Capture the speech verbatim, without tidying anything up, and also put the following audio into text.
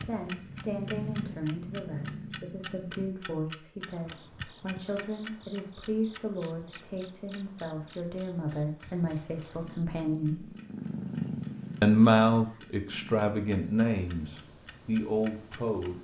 Then, standing and turning to the rest, with a subdued voice, he said, "My children, it has pleased the Lord to take to himself your dear mother and my faithful companion." And mouth extravagant names, the old code